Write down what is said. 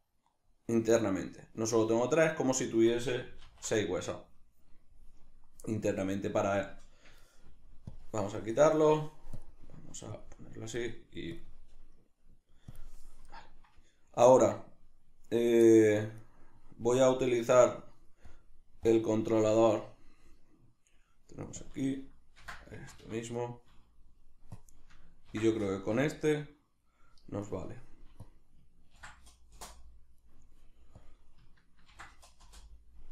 internamente. No solo tengo 3, como si tuviese 6 huesos internamente para él. Vamos a quitarlo. Vamos a ponerlo así y... Vale. Ahora voy a utilizar el controlador. Tenemos aquí esto mismo. Y yo creo que con este nos vale.